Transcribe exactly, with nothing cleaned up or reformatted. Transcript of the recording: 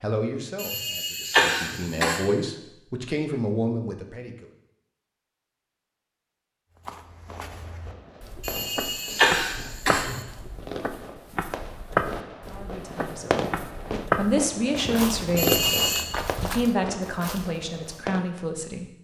Hello yourself, answered a sexy female voice, which came from a woman with a petticoat. From this reassuring surveillance case, he came back to the contemplation of its crowning felicity.